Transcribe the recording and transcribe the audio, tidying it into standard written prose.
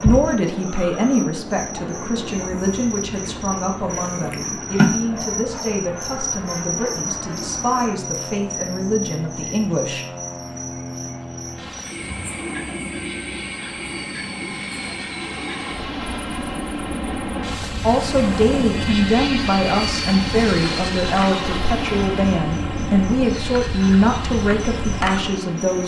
Nor did he pay any respect to the Christian religion which had sprung up among them, it being to this day the custom of the Britons to despise the faith and religion of the English. Also daily condemned by us and buried under our perpetual ban, and we exhort you not to rake up the ashes of those